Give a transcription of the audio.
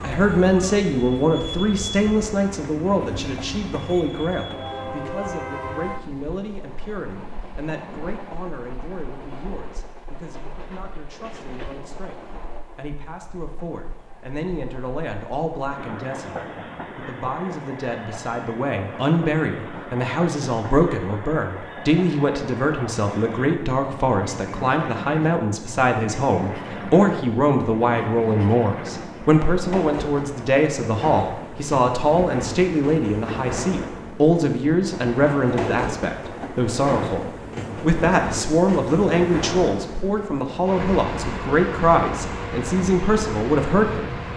I heard men say you were one of 3 stainless knights of the world that should achieve the Holy Grail because of your great humility and purity, and that great honor and glory will be yours because you put not your trust in your own strength. And he passed through a ford, and then he entered a land all black and desolate, with the bodies of the dead beside the way, unburied, and the houses all broken or burned. Daily he went to divert himself in the great dark forest that climbed the high mountains beside his home, or he roamed the wide rolling moors. When Percival went towards the dais of the hall, he saw a tall and stately lady in the high seat, old of years and reverend of aspect, though sorrowful. With that, a swarm of little angry trolls poured from the hollow hillocks with great cries, and seizing Percival would have hurt him.